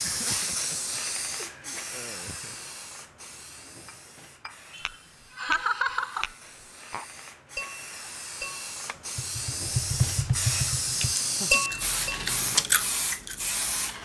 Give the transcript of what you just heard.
(no speech)